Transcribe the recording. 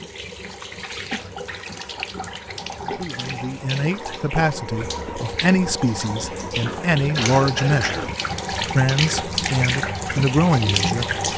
The innate capacity of any species in any large measure, friends, and in a growing measure,